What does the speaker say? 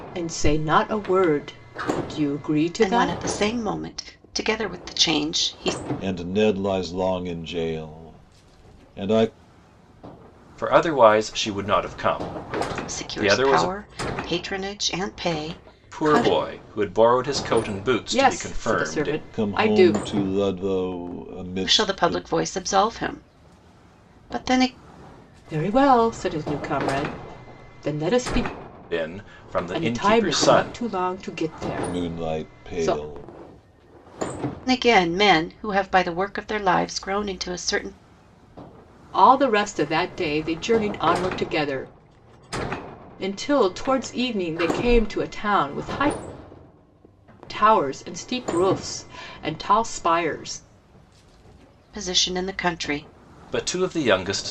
and say not a word. Do you agree to that? And then at the same moment, together with the change, And Ned lies long in jail, and I... For otherwise she would not have come. Secures power, patronage, and pay. Poor boy, who had borrowed his coat and boots to be confirmed. Come home to Ludlow amidst... Shall the public voice absolve him? But then it... Very well, said his new comrade. Then let us be... from the innkeeper's son. Not too long to get there. Moonlight pale. And again, men who have by the work of their lives grown into a certain... All the rest of that day they journeyed onward together, until towards evening they came to a town with high towers and steep roofs and tall spires. Position in the country. But two of the youngest